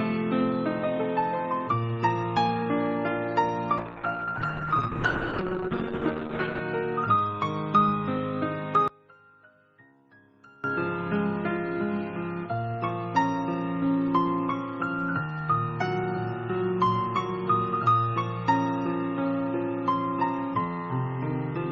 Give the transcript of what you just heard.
(no speech)